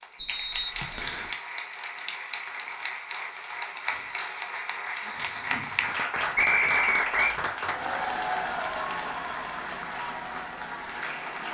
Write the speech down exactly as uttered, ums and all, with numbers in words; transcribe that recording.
(no speech)